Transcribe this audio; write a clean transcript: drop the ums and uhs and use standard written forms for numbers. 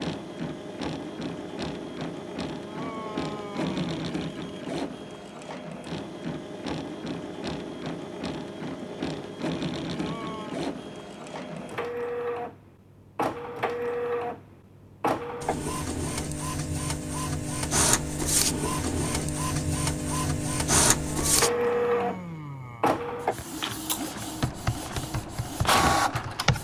(no speech)